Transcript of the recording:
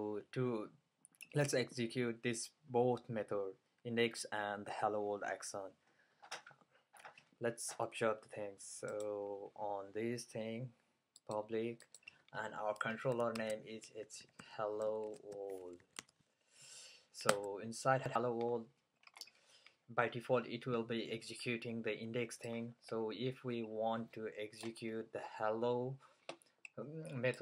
let's execute this both method, index and the hello world action. Let's observe the things. So on this thing, public, and our controller name is hello world. So inside hello world, by default it will be executing the index thing. So if we want to execute the hello method